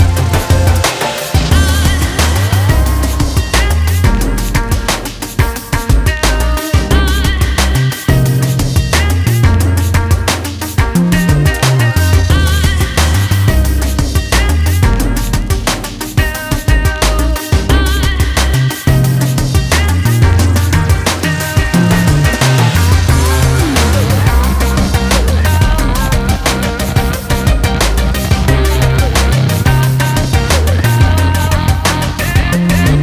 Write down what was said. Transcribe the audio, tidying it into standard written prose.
(no speech)